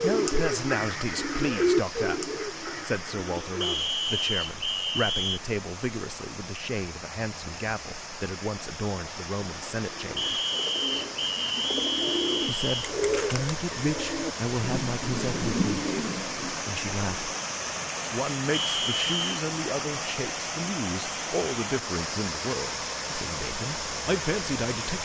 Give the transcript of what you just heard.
No personalities, please, Doctor, said Sir Walter Raleigh, the chairman, rapping the table vigorously with the shade of a handsome gavel that had once adorned the Roman Senate chamber. She said, "When I get rich, I will have my Cosette with me." And she laughed. "One makes the shoes and the other shapes the muse. All the difference in the world," said Bacon. "I fancied I detected